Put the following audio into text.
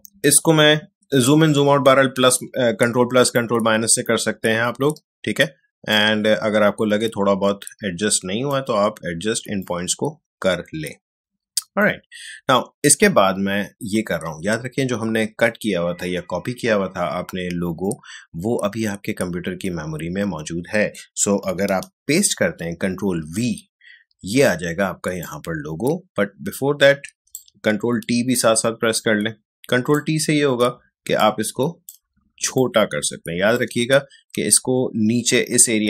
इसको मैं zoom in zoom out Baral plus control minus से कर सकते हैं आप लोग, ठीक है। एंड अगर आपको लगे थोड़ा बहुत एडजस्ट नहीं हुआ तो आप एडजस्ट इन पॉइंट्स को कर लें। ऑलराइट, नाउ इसके बाद मैं ये कर रहा हूँ, याद रखें जो हमने कट किया हुआ था या कॉपी किया हुआ था आपने लोगो, वो अभी आपके कंप्यूटर की मेमोरी में मौजूद है। सो अगर आप पेस्ट करते हैं कंट्रोल V, ये आ जाएगा आपका यहाँ पर लोगो। But before that control T भी साथ साथ प्रेस कर लें। कंट्रोल T से ये होगा कि आप इसको छोटा कर सकते हैं। याद रखिएगा कि इसको नीचे इस एरिया